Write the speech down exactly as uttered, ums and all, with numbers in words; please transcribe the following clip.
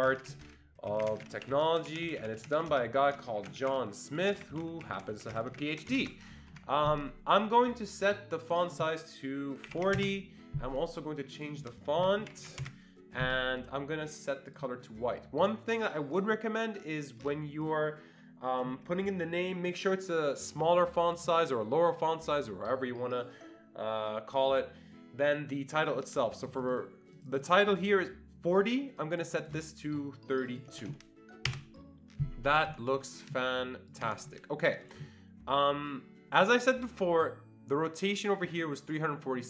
art of technology, and it's done by a guy called John Smith, who happens to have a P H D. Um, I'm going to set the font size to forty. I'm also going to change the font, and I'm going to set the color to white. One thing that I would recommend is when you're um, putting in the name, make sure it's a smaller font size or a lower font size, or however you want to uh, call it, than the title itself. So for the title here is forty. I'm going to set this to thirty-two. That looks fantastic. Okay. Um, as I said before, the rotation over here was three hundred forty-six.